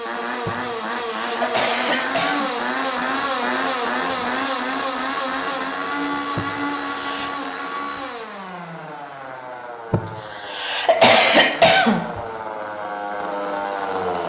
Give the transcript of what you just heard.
(no speech)